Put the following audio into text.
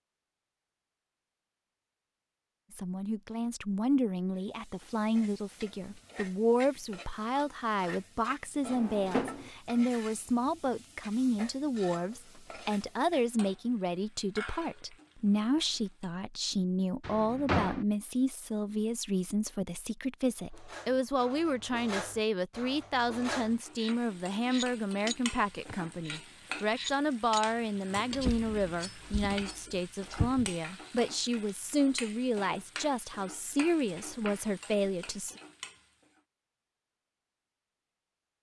Someone who glanced wonderingly at the flying little figure. The wharves were piled high with boxes and bales, and there were small boats coming into the wharves and others making ready to depart. Now she thought she knew all about Missy Sylvia's reasons for the secret visit. It was while we were trying to save a 3,000-ton steamer of the Hamburg American Packet Company, wrecked on a bar in the Magdalena River, United States of Colombia. But she was soon to realize just how serious was her failure to